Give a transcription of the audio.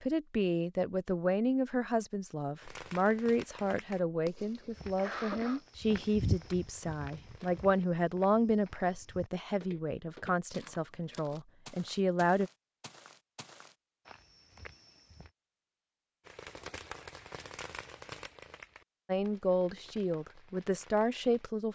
Could it be that with the waning of her husband's love, Marguerite's heart had awakened with love for him? She heaved a deep sigh, like one who had long been oppressed with the heavy weight of constant self-control, and she allowed plain gold shield with the star-shaped little